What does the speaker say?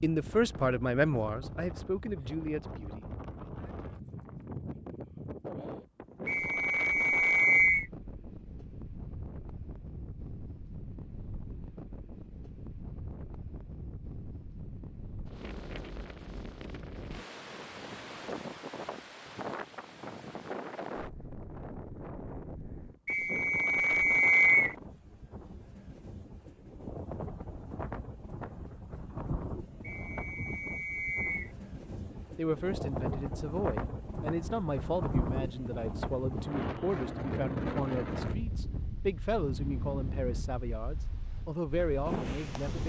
In the first part of my memoirs, I have spoken of Juliet's beauty. They were first invented in Savoy. And it's not my fault if you imagined that I'd swallowed 2 quarters to be found at the corner of the streets, big fellows whom you call in Paris Savoyards, although very often they've never